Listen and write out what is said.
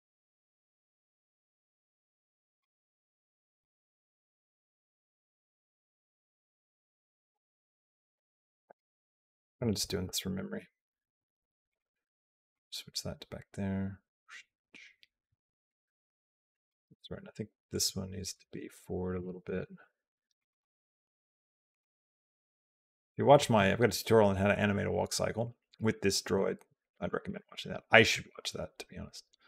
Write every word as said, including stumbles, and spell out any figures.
I'm just doing this from memory. Switch that to back there. That's right. I think this one needs to be forward a little bit. If you watch my, I've got a tutorial on how to animate a walk cycle with this droid. I'd recommend watching that. I should watch that, to be honest.